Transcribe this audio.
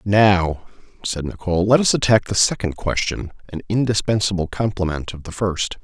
"Now," said Nicole, "let us attack the second question, an indispensable complement of the first.